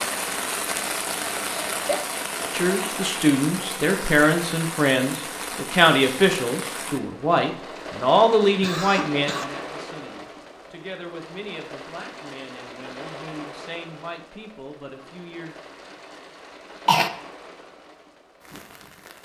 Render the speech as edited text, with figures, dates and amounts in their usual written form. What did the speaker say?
The students, their parents and friends, the county officials, who were white, and all the leading white men in the vicinity, together with many of the black men and women who were the same white people, but a few years